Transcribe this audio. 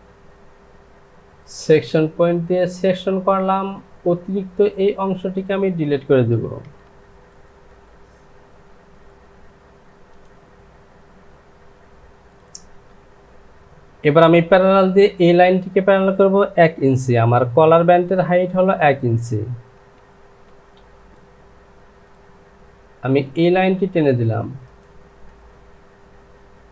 Section point দিয়ে section করলাম, অতিরিক্ত এই অংশটিকে আমি ডিলিট করে দেব। এবার আমি প্যারালাল দিয়ে এই লাইনটিকে প্যারালাল করব 1 ইঞ্চি। আমার কলার ব্যান্ডের হাইট হলো 1 ইঞ্চি। আমি এই লাইনটি টেনে দিলাম।